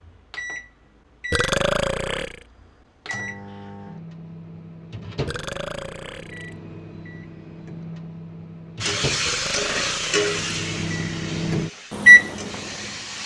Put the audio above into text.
(no speech)